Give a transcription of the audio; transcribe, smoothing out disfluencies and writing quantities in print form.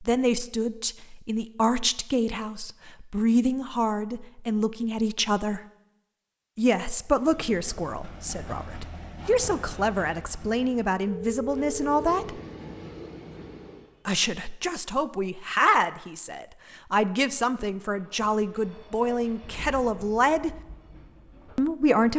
Then they stood in the arched gatehouse, breathing hard and looking at each other. "Yes, but look here, Squirrel," said Robert. "You're so clever at explaining about invisibleness and all that." "I should just hope we had," he said. "I'd give something for a jolly good boiling kettle of lead." "We aren't